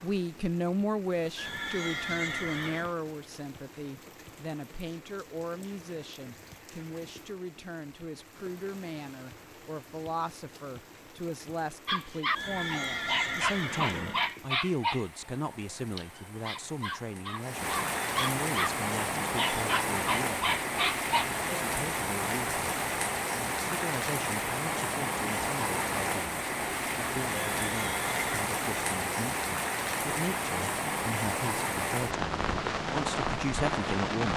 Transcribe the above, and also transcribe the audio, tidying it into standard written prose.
We can no more wish to return to a narrower sympathy than a painter or a musician can wish to return to his cruder manner, or a philosopher to his less complete formula. At the same time, ideal goods cannot be assimilated without some training and leisure, and always can have to speak for civilization cannot support the intelligence of ideas, according to the and the Christian of nature. But nature, in her haste to be fertile, wants to produce everything at once.